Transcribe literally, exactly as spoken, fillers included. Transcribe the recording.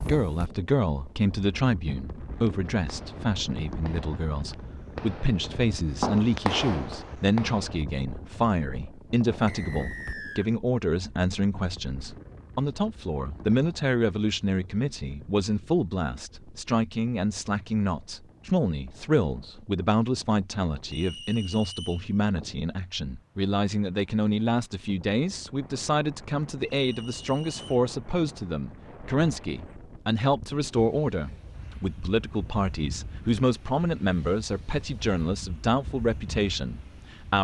Girl after girl came to the Tribune, overdressed, fashion-aping little girls, with pinched faces and leaky shoes. Then Trotsky again, fiery, indefatigable, giving orders, answering questions. On the top floor, the Military Revolutionary Committee was in full blast, striking and slacking not. Smolny thrilled with the boundless vitality of inexhaustible humanity in action. Realizing that they can only last a few days, we've decided to come to the aid of the strongest force opposed to them, Kerensky, and help to restore order. With political parties whose most prominent members are petty journalists of doubtful reputation,